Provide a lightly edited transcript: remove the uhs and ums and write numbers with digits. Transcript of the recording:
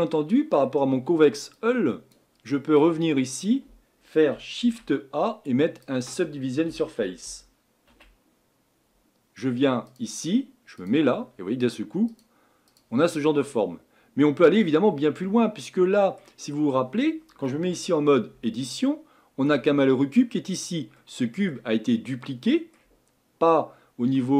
entendu, par rapport à mon convexe Hull, je peux revenir ici, faire Shift A et mettre un Subdivision Surface. Je viens ici, je me mets là, et vous voyez que d'un seul coup, on a ce genre de forme. Mais on peut aller évidemment bien plus loin, puisque là, si vous vous rappelez, quand je me mets ici en mode édition, on n'a qu'un malheureux cube qui est ici. Ce cube a été dupliqué, pas au niveau